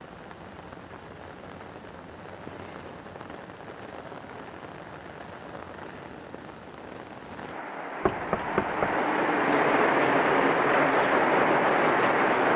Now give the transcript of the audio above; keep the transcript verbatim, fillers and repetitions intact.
(no speech)